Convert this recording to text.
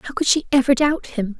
How could she ever doubt him?